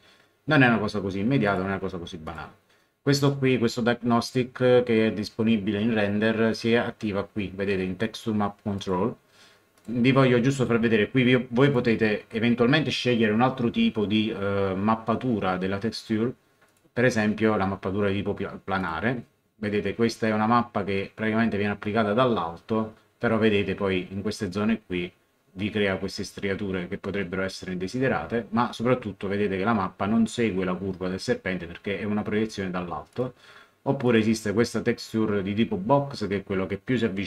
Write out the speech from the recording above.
non è una cosa così immediata, non è una cosa così banale. Questo qui, questo diagnostic che è disponibile in render, si attiva qui, vedete, in texture map control. Vi voglio giusto far vedere, qui voi potete eventualmente scegliere un altro tipo di mappatura della texture, per esempio la mappatura di tipo planare. Vedete, questa è una mappa che praticamente viene applicata dall'alto, però vedete poi in queste zone qui vi crea queste striature che potrebbero essere indesiderate, ma soprattutto vedete che la mappa non segue la curva del serpente perché è una proiezione dall'alto. Oppure esiste questa texture di tipo box, che è quello che più si avvicina